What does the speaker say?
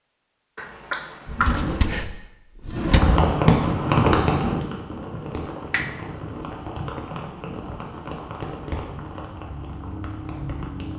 (no speech)